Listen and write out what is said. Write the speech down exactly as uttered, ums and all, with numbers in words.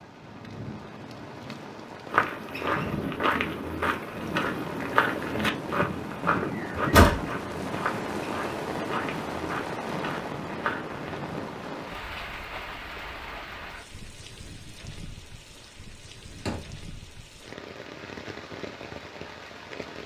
(no speech)